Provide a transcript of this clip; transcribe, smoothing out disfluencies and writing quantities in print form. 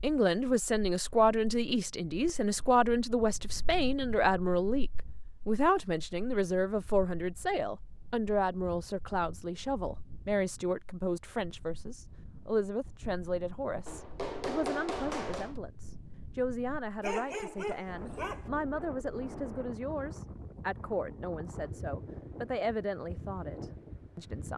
England was sending a squadron to the East Indies and a squadron to the west of Spain under Admiral Leake, without mentioning the reserve of 400 sail, under Admiral Sir Cloudesley Shovel. Mary Stuart composed French verses. Elizabeth translated Horace. It was an unpleasant resemblance. Josiana had a right to say to Anne, "My mother was at least as good as yours." At court, no one said so, but they evidently thought it.